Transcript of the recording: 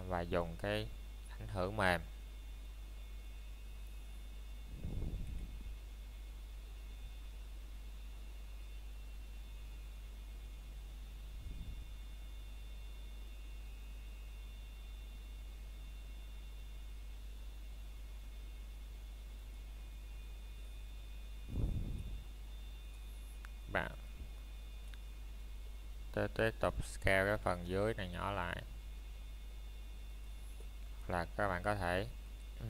và dùng cái ảnh hưởng mềm. Bạn tiếp tục scale cái phần dưới này nhỏ lại, là các bạn có thể